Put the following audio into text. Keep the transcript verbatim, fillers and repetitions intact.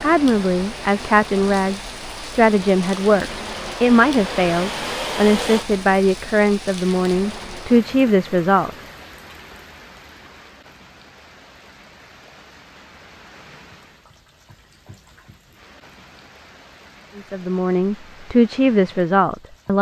Admirably, as Captain Ragg's stratagem had worked, it might have failed, unassisted by the occurrence of the morning, to achieve this result. Of the morning to achieve this result.